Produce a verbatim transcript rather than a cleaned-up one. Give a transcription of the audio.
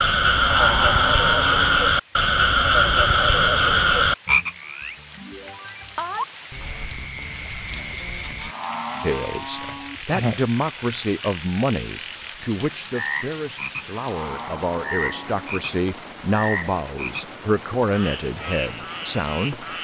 Tales, that democracy of money to which the fairest flower of our aristocracy now bows her coroneted head. Sound